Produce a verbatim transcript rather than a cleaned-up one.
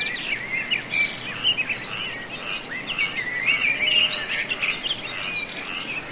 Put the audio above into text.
(no speech)